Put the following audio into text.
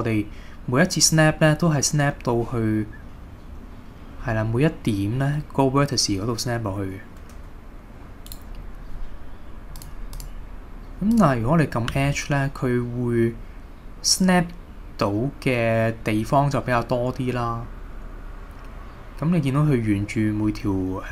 我哋每一次 snap 咧都係 snap 到去係啦，每一點咧個 vertex 嗰度 snap 落去嘅。咁但係如果我哋撳 edge 咧，佢會 snap 到嘅地方就比較多啲啦。咁你見到佢沿住每條